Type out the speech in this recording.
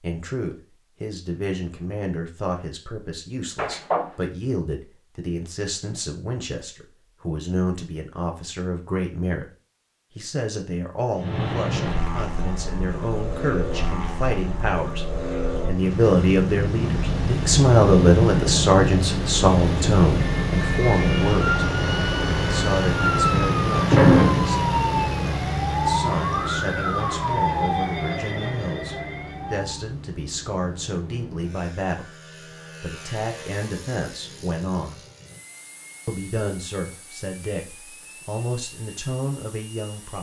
In truth, his division commander thought his purpose useless, but yielded to the insistence of Winchester, who was known to be an officer of great merit. He says that they are all flushed with confidence in their own courage and fighting powers, and the ability of their leaders. Dick smiled a little at the sergeant's solemn tone and formal words. He saw that he was very much earnest. The sun was setting once more over the Virginia hills, destined to be scarred so deeply by battle. But attack and defense went on. "It will be done, sir," said Dick, almost in the tone of a young prophet.